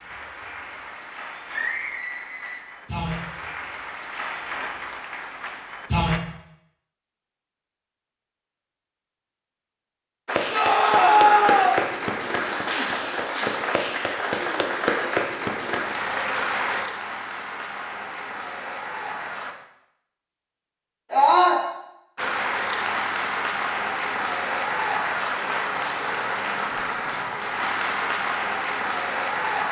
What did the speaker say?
(no speech)